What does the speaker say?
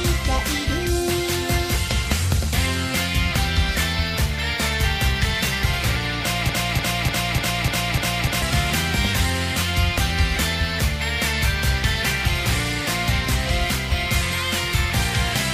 (no speech)